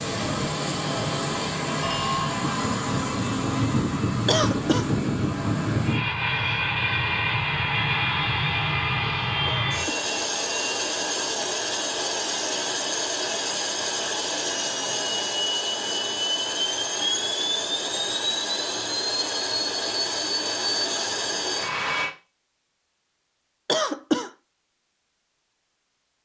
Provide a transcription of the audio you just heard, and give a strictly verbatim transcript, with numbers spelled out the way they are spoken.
(no speech)